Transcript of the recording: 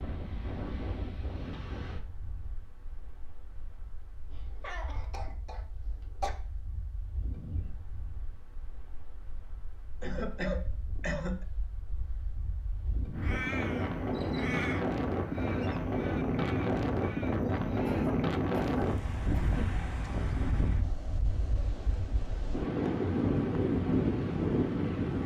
(no speech)